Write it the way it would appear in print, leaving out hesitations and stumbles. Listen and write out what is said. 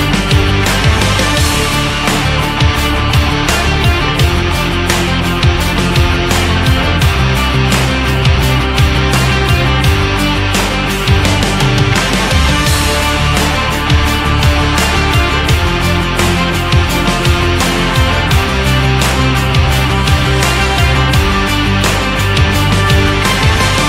(no speech)